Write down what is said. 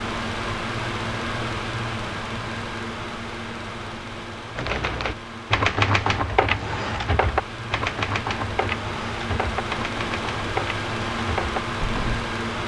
(no speech)